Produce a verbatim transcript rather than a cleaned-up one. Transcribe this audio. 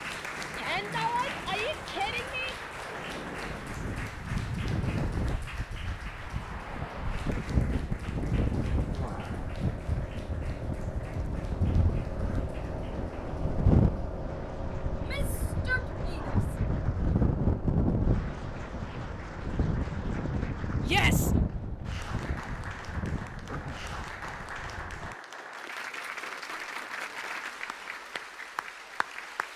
ten dollars? Are you kidding me? Mister Penis. Yes!